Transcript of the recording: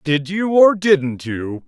Did you or didn't you?